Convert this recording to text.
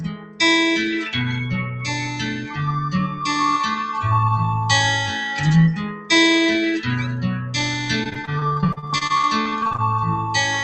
(no speech)